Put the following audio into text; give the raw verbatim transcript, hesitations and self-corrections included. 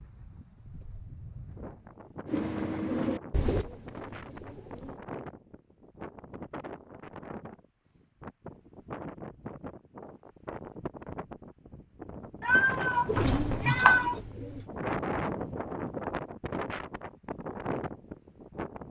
(no speech)